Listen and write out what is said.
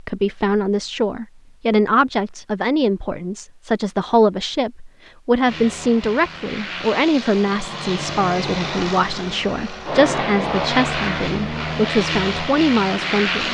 could be found on this shore, yet an object of any importance, such as the hull of a ship, would have been seen directly, or any of her masts and spars would have been washed on shore, just as the chest had been, which was found 20 miles from here.